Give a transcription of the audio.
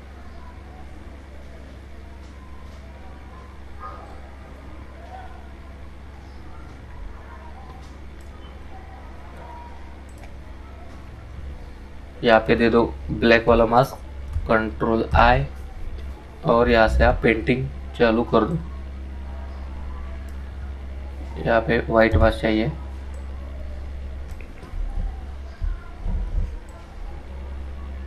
यहाँ पे दे दो ब्लैक वाला मास्क, कंट्रोल आई, और यहाँ से आप पेंटिंग चालू कर दो। यहाँ पे वाइट मास्क चाहिए,